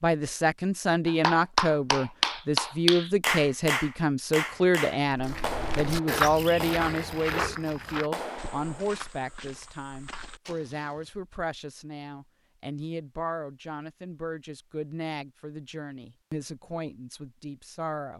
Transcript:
By the second Sunday in October, this view of the case had become so clear to Adam that he was already on his way to Snowfield, on horseback this time, for his hours were precious now, and he had borrowed Jonathan Burge's good nag for the journey, his acquaintance with deep sorrow.